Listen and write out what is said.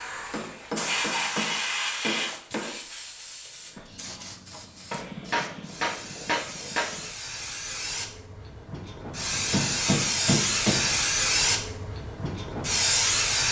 (no speech)